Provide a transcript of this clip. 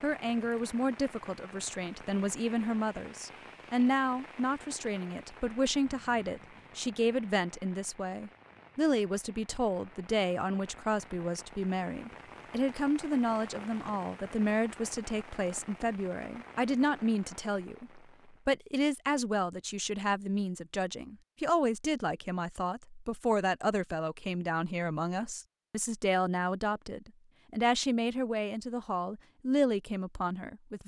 Her anger was more difficult of restraint than was even her mother's, and now, not restraining it, but wishing to hide it, she gave it vent in this way. Lily was to be told the day on which Crosby was to be married. It had come to the knowledge of them all that the marriage was to take place in February. I did not mean to tell you, but it is as well that you should have the means of judging. He always did like him, I thought, before that other fellow came down here among us. Mrs. Dale now adopted, and as she made her way into the hall, Lily came upon her, with